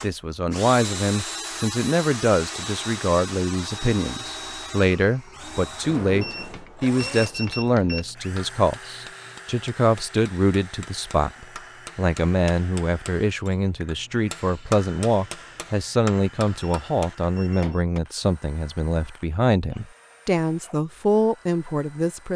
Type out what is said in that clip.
This was unwise of him, since it never does to disregard ladies' opinions. Later, but too late, he was destined to learn this to his cost. Chichikov stood rooted to the spot, like a man who, after issuing into the street for a pleasant walk, has suddenly come to a halt on remembering that something has been left behind him. Stands the full import of this